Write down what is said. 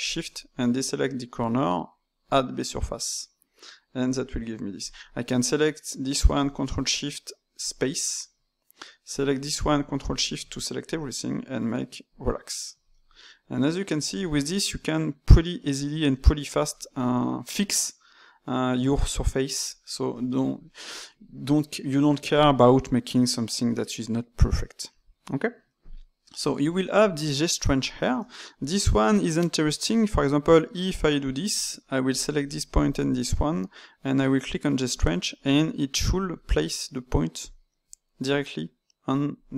Shift and deselect the corner, add base surface. And that will give me this. I can select this one, Ctrl Shift space, select this one, Ctrl Shift to select everything and make relax. And as you can see, with this you can pretty easily and pretty fast fix your surface. So you don't care about making something that is not perfect. Okay? So you will have this G-Strange here. This one is interesting. For example, if I do this, I will select this point and this one, and I will click on G-Strange, and it should place the point directly on